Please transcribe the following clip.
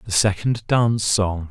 The second dance song.